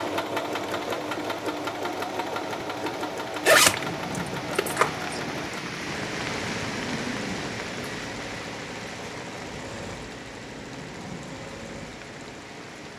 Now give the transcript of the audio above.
(no speech)